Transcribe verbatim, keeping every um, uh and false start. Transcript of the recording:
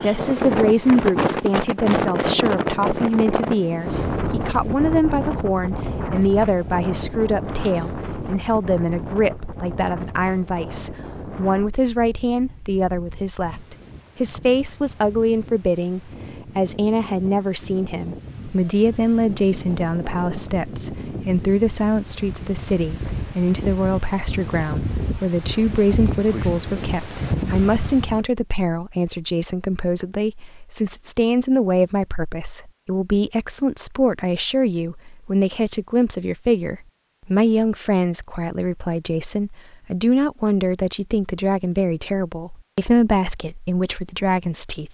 Just as the brazen brutes fancied themselves sure of tossing him into the air, he caught one of them by the horn and the other by his screwed-up tail, and held them in a grip like that of an iron vice, one with his right hand, the other with his left. His face was ugly and forbidding, as Anna had never seen him. Medea then led Jason down the palace steps, and through the silent streets of the city, and into the royal pasture ground, where the two brazen-footed bulls were kept. "I must encounter the peril," answered Jason composedly, "since it stands in the way of my purpose. It will be excellent sport, I assure you, when they catch a glimpse of your figure." "My young friends," quietly replied Jason, "I do not wonder that you think the dragon very terrible. Give him a basket in which were the dragon's teeth.